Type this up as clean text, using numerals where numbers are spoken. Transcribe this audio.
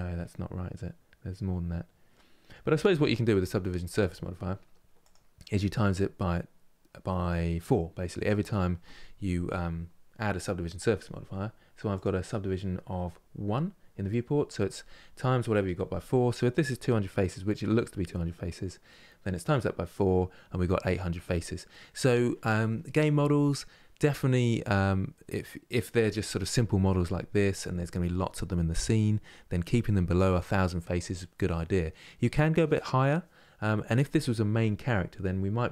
No, that's not right, is it? There's more than that. But I suppose what you can do with the subdivision surface modifier is you times it by 4, basically. Every time you add a subdivision surface modifier, so I've got a subdivision of 1 in the viewport, so it's times whatever you got by 4. So if this is 200 faces, which it looks to be 200 faces, then it's times that by 4, and we've got 800 faces. So game models, definitely, if they're just sort of simple models like this, and there's going to be lots of them in the scene, then keeping them below 1,000 faces is a good idea. You can go a bit higher, and if this was a main character, then we might